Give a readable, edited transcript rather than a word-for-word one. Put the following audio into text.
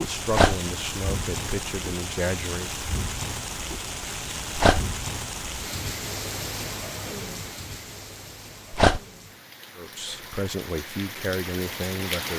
The struggle in the snow get pictured and exaggerated. Presently, few carried anything but their